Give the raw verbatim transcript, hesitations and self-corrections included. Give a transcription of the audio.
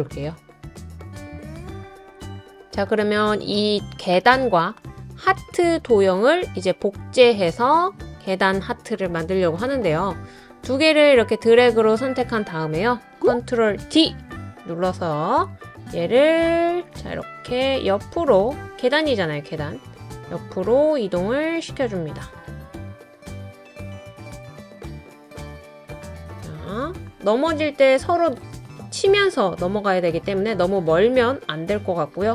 볼게요. 자, 그러면 이 계단과 하트 도형을 이제 복제해서 계단 하트를 만들려고 하는데요. 두 개를 이렇게 드래그로 선택한 다음에요. 컨트롤 디 눌러서 얘를 자 이렇게 옆으로, 계단이잖아요, 계단. 옆으로 이동을 시켜줍니다. 자, 넘어질 때 서로 치면서 넘어가야 되기 때문에 너무 멀면 안 될 것 같고요.